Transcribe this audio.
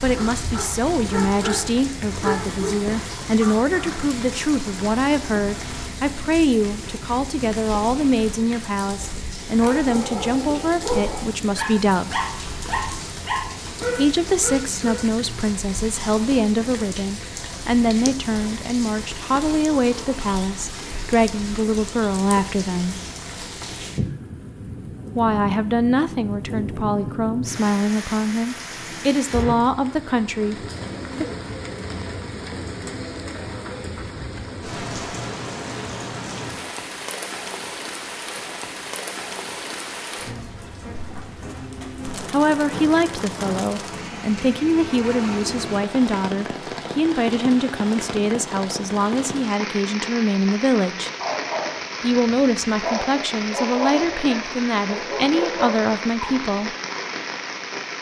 "But it must be so, your majesty," replied the vizier, "and in order to prove the truth of what I have heard, I pray you to call together all the maids in your palace and order them to jump over a pit which must be dug." Each of the 6 snub-nosed princesses held the end of a ribbon, and then they turned and marched haughtily away to the palace, dragging the little girl after them. "Why, I have done nothing," returned Polychrome, smiling upon him. "It is the law of the country." However, he liked the fellow, and thinking that he would amuse his wife and daughter, he invited him to come and stay at his house as long as he had occasion to remain in the village. "You will notice my complexion is of a lighter pink than that of any other of my people."